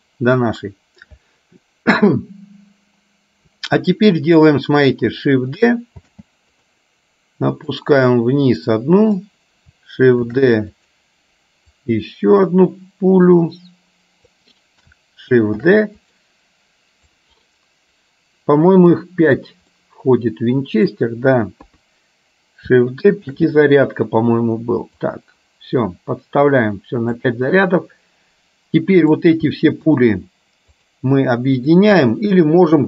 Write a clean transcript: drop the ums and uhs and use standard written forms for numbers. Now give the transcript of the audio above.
до нашей. А теперь делаем, смотрите, Shift-D. Опускаем вниз одну. Shift-D. Еще одну пулю. Shift-D. По-моему, их 5 входит в винчестер, да. Shift-D, 5-зарядка, по-моему, был. Так, все, подставляем все на 5 зарядов. Теперь вот эти все пули мы объединяем или можем